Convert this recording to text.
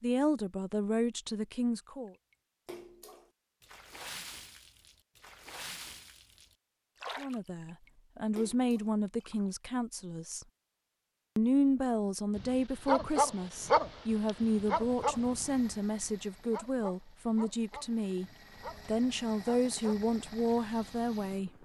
The elder brother rode to the king's court. Honor there, and was made one of the king's councillors. Noon bells on the day before Christmas, you have neither brought nor sent a message of goodwill from the Duke to me. Then shall those who want war have their way.